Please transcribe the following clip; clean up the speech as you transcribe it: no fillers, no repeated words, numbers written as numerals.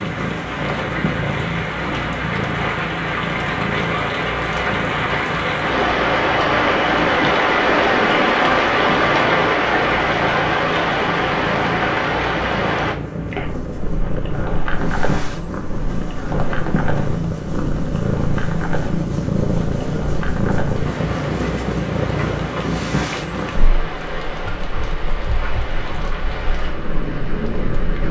(no speech)